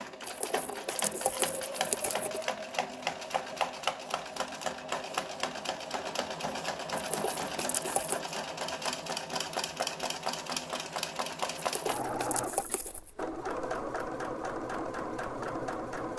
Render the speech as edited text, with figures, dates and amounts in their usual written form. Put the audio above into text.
(no speech)